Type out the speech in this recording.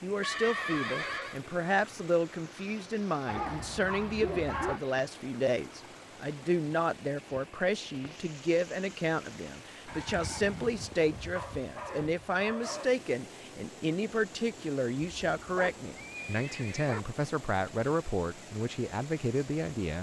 You are still feeble and perhaps a little confused in mind concerning the events of the last few days. I do not therefore press you to give an account of them, but shall simply state your offense, and if I am mistaken in any particular, you shall correct me. In 1910, Professor Pratt read a report in which he advocated the idea